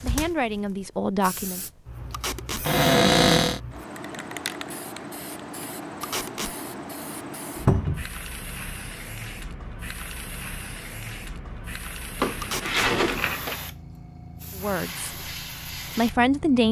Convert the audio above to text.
The handwriting of these old documents. Words. My friend the